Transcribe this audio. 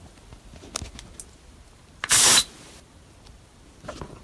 (no speech)